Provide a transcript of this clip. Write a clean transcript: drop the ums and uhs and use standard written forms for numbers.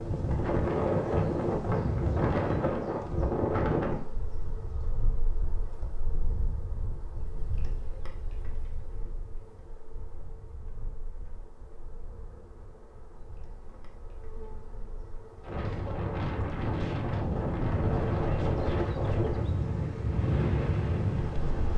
(no speech)